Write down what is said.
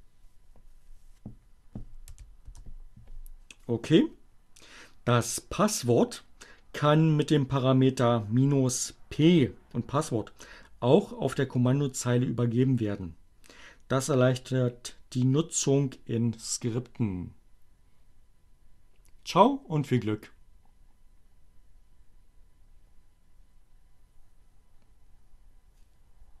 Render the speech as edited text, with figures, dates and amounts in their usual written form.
Okay. Das Passwort kann mit dem Parameter -p und Passwort auch auf der Kommandozeile übergeben werden. Das erleichtert die Nutzung in Skripten. Ciao und viel Glück!